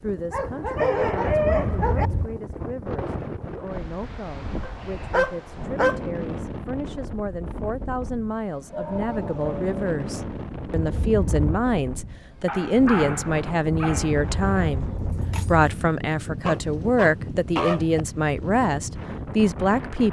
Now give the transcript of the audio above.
Through this country runs one of the world's greatest rivers, the Orinoco, which with its tributaries furnishes more than 4,000 miles of navigable rivers. In the fields and mines, that the Indians might have an easier time. Brought from Africa to work, that the Indians might rest, these black people